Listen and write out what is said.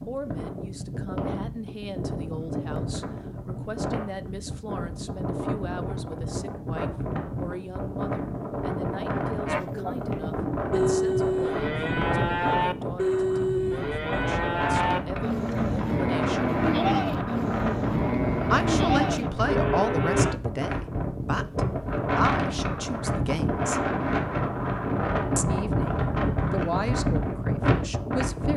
Poor men used to come hat in hand to the old house, requesting that Miss Florence spend a few hours with a sick wife or a young mother, and the Nightingales were kind enough and sensible enough to allow their daughter to do the work for which she had so evident an inclination. I shall let you play all the rest of the day, but I shall choose the games. This evening, the wise old crayfish was very